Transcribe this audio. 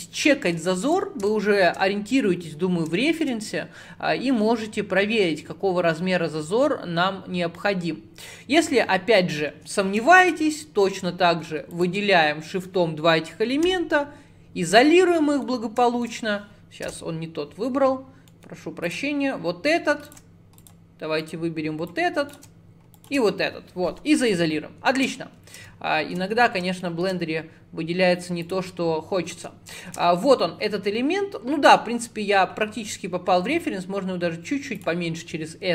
чекать зазор вы уже ориентируетесь, думаю, в референсе и можете проверить, какого размера зазор нам необходим. Если, опять же, сомневаетесь, точно так же выделяем шифтом два этих элемента, изолируем их благополучно. Сейчас он не тот выбрал, прошу прощения, вот этот. Давайте выберем вот этот. И вот этот, вот, и заизолируем. Отлично. Иногда, конечно, в блендере выделяется не то, что хочется. Вот он, этот элемент. Ну да, в принципе, я практически попал в референс. Можно его даже чуть-чуть поменьше через S